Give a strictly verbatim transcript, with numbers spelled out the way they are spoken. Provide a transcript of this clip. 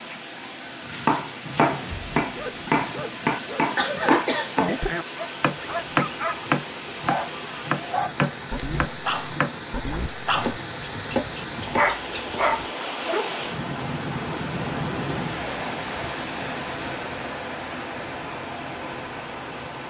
(no speech)